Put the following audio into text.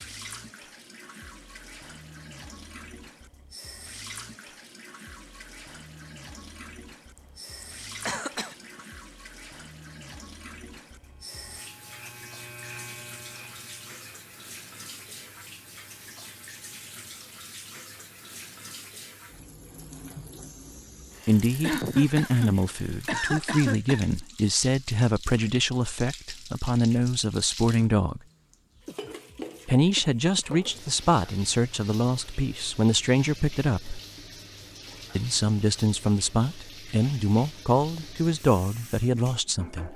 Indeed, even animal food, too freely given, is said to have a prejudicial effect upon the nose of a sporting dog. Peniche had just reached the spot in search of the lost piece when the stranger picked it up. Some distance from the spot, M. Dumont called to his dog that he had lost something.